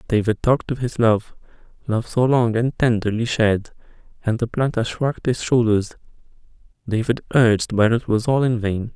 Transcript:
David talked of his love so long and tenderly shared, and the planter shrugged his shoulders. David urged, but it was all in vain.